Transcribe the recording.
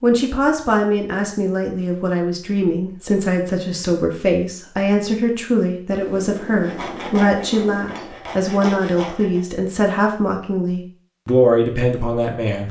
When she paused by me and asked me lightly of what I was dreaming, since I had such a sober face, I answered her truly that it was of her, whereat she laughed, as one not ill-pleased, and said half-mockingly, "Glory depend upon that man."